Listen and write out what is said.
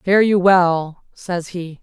"Fare you well," says he.